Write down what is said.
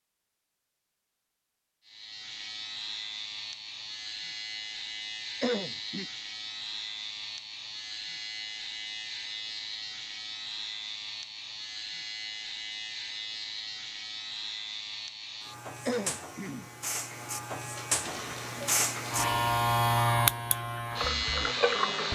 (no speech)